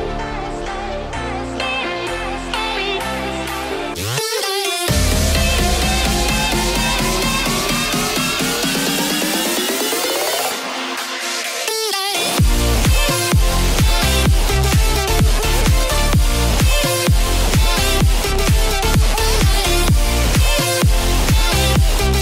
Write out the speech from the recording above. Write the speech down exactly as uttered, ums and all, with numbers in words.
(no speech)